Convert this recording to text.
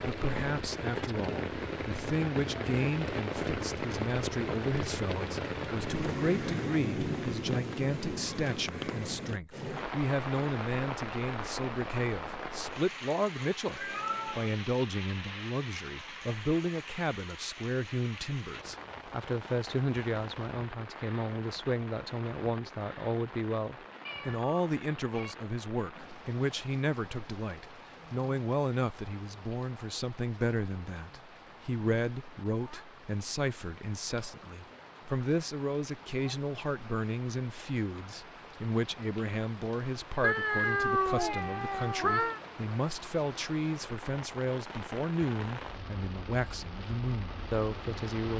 But perhaps, after all, the thing which gained and fixed his mastery over his fellows was to a great degree his gigantic stature and strength. We have known a man to gain the sobriquet of Split-Log Mitchell by indulging in the luxury of building a cabin of square-hewn timbers. After the first 200 yards, my own party came on with a swing that told me at once that all would be well. In all the intervals of his work, in which he never took delight, knowing well enough that he was born for something better than that, he read, wrote, and ciphered incessantly. From this arose occasional heart-burnings and feuds, in which Abraham bore his part according to the custom of the country. They must fell trees for fence rails before noon and in the waxing of the moon. So, fit as you were